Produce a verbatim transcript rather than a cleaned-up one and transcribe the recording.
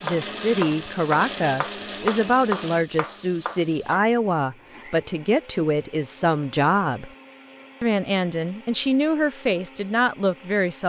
This city, Caracas, is about as large as Sioux City, Iowa, but to get to it is some job. Van Anden, and she knew her face did not look very self